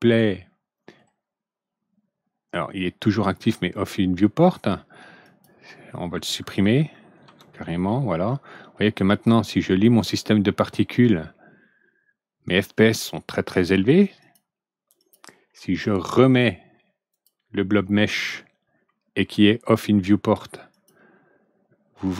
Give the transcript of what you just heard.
Play. Alors, il est toujours actif, mais off in viewport. On va le supprimer carrément. Voilà. Vous voyez que maintenant, si je lis mon système de particules, mes FPS sont très très élevés. Si je remets le blob mesh et qui est off in viewport, vous